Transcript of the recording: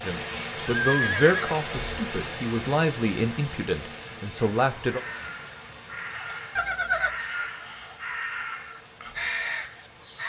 him. But though Zverkov was stupid, he was lively and impudent, and so laughed it off.